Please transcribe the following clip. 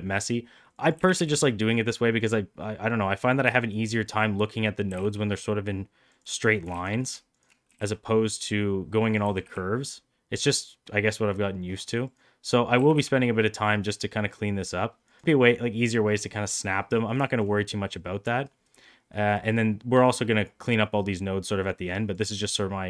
messy. I personally just like doing it this way because I don't know, I find that I have an easier time looking at the nodes when they're sort of in straight lines as opposed to going in all the curves. It's just, I guess, what I've gotten used to. So I will be spending a bit of time just to kind of clean this up. Be easier ways to kind of snap them. I'm not going to worry too much about that. And then we're also going to clean up all these nodes sort of at the end, but this is just sort of my